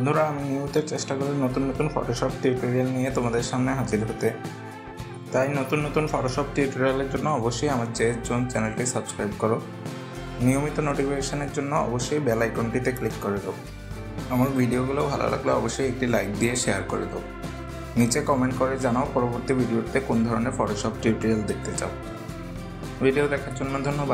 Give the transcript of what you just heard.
বন্ধুরা আমি নিয়মিত চেষ্টা করি নতুন নতুন ফটোশপ টিউটোরিয়াল নিয়ে তোমাদের সামনে হাজির হতে। তাই নতুন নতুন ফটোশপ টিউটোরিয়ালের জন্য অবশ্যই আমার জোন চ্যানেলটি সাবস্ক্রাইব করো। নিয়মিত নোটিফিকেশনের জন্য অবশ্যই বেল আইকনটিতে ক্লিক করে দাও। আমার ভিডিওগুলো ভালো লাগলে অবশ্যই একটি লাইক দিয়ে শেয়ার করে দাও। নিচে কমেন্ট করে জানাও পরবর্তী ভিডিওতে কোন ধরনের ফটোশপ টিউটোরিয়াল দেখতে চাও। ভিডিও দেখার জন্য ধন্যবাদ।